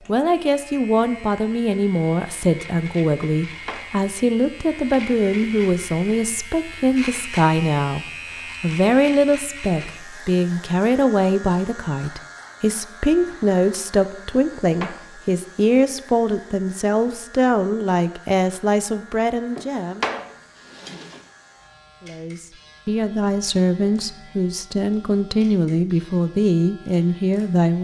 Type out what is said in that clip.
"Well, I guess you won't bother me any more," said Uncle Wiggily, as he looked at the baboon, who was only a speck in the sky now, a very little speck, being carried away by the kite. His pink nose stopped twinkling, his ears folded themselves down like a slice of bread and jam. Hear thy servants who stand continually before thee, and hear thy